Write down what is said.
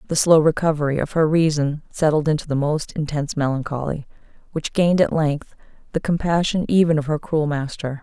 The slow recovery of her reason settled into the most intense melancholy, which gained at length the compassion even of her cruel master.